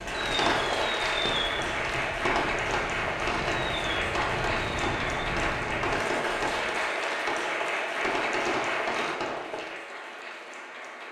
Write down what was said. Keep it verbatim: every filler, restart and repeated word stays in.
(no speech)